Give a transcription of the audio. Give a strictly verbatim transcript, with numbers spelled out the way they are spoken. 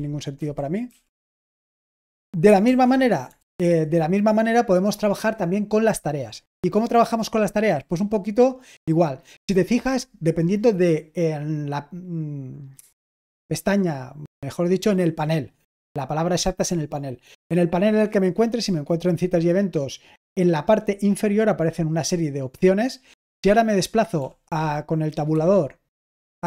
ningún sentido para mí. De la misma manera, eh, de la misma manera podemos trabajar también con las tareas. ¿Y cómo trabajamos con las tareas? Pues un poquito igual. Si te fijas, dependiendo de en la mmm, pestaña, mejor dicho, en el panel. La palabra exacta es en el panel. En el panel en el que me encuentre, si me encuentro en citas y eventos, en la parte inferior aparecen una serie de opciones. Si ahora me desplazo a, con el tabulador